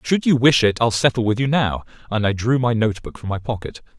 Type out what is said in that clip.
Should you wish it, I'll settle with you now, and I drew my notebook from my pocket.